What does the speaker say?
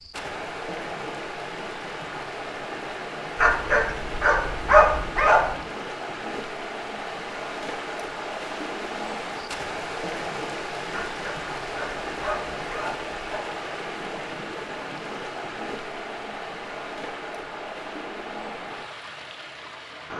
(no speech)